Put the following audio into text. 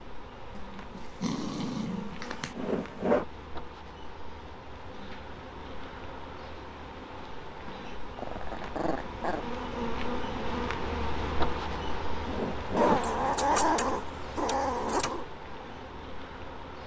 (no speech)